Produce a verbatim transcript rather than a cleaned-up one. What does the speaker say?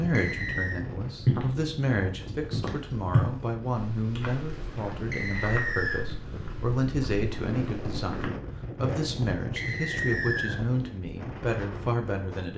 Marriage, returned Nicholas. Of this marriage, fixed for tomorrow by one who never faltered in a bad purpose, or lent his aid to any good design. Of this marriage, the history of which is known to me, better, far better than it